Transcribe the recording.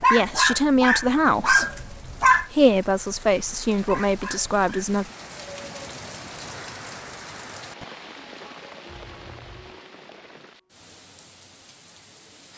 Yes, she turned me out of the house. Here, Basil's face assumed what may be described as an...